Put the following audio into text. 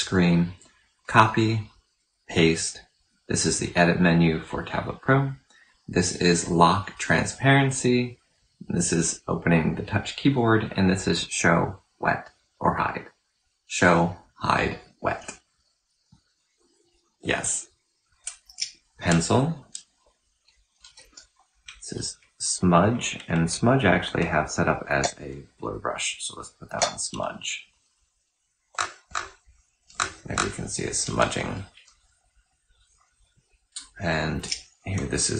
screen, copy, paste. This is the edit menu for Tablet Pro. This is lock transparency. This is opening the touch keyboard, and this is show, wet, or hide. Show, hide, wet. Yes. Pencil. This is smudge, and smudge I actually have set up as a blur brush, so let's put that on smudge. Maybe you can see it smudging. And here, this is